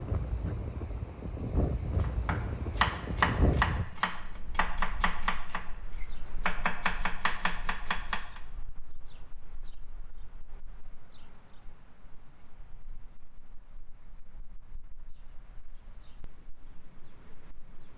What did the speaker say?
(no speech)